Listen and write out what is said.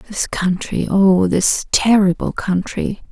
This country, oh, this terrible country.